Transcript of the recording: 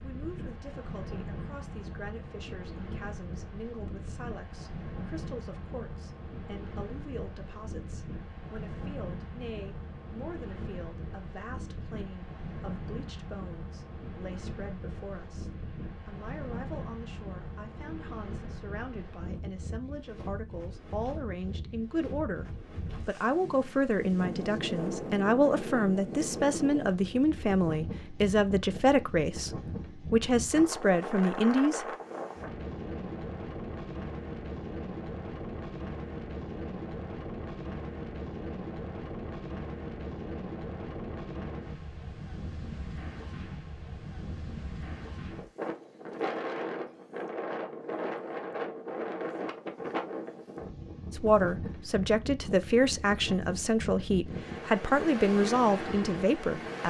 We moved with difficulty across these granite fissures and chasms mingled with silex, crystals of quartz, and alluvial deposits, when a field, nay, more than a field, a vast plain of bleached bones, lay spread before us. On my arrival on the shore, I found Hans surrounded by an assemblage of articles all arranged in good order. But I will go further in my deductions, and I will affirm that this specimen of the human family is of the Japhetic race, which has since spread from the Indies water, subjected to the fierce action of central heat, had partly been resolved into vapor.